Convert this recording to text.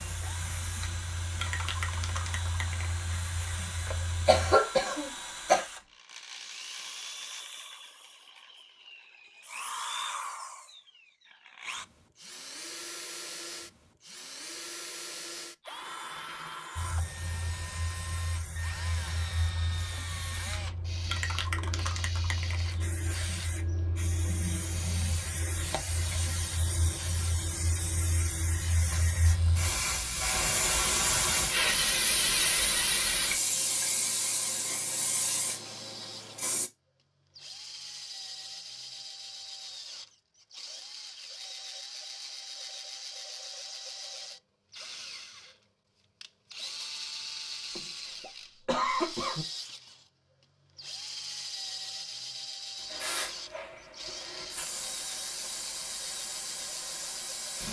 (no speech)